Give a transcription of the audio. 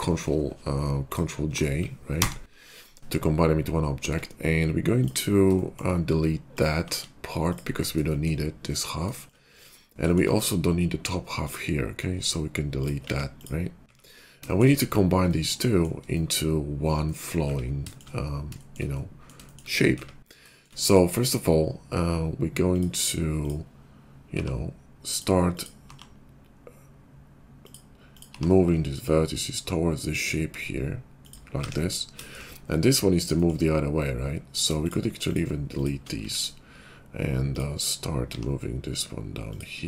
Control J, right, to combine them into one object. And we're going to delete that part because we don't need it, this half. And we also don't need the top half here, okay? So we can delete that, right? And we need to combine these two into one flowing, you know, shape. So first of all, we're going to, you know, start moving these vertices towards this shape here, like this. And this one is to move the other way, right? So we could actually even delete these and start moving this one down here.